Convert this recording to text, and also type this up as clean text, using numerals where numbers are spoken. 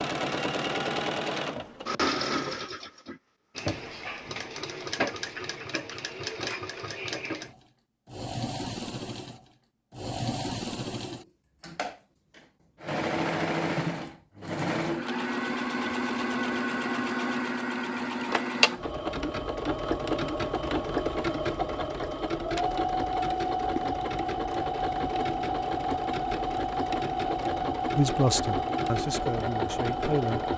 Who's Boston? Let's just go over the street. Hello.